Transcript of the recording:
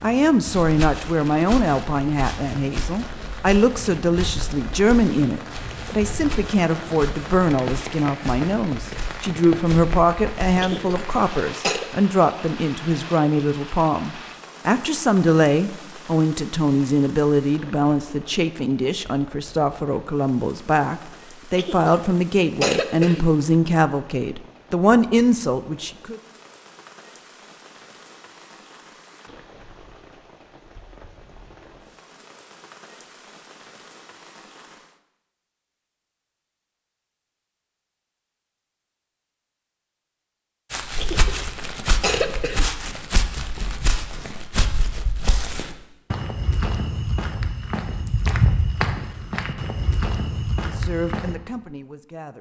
I am sorry not to wear my own alpine hat, Aunt Hazel. I look so deliciously German in it, but I simply can't afford to burn all the skin off my nose. She drew from her pocket a handful of coppers and dropped them into his grimy little palm. After some delay, owing to Tony's inability to balance the chafing dish on Cristoforo Colombo's back, they filed from the gateway, an imposing cavalcade. The one insult which she could... served and the company was gathered.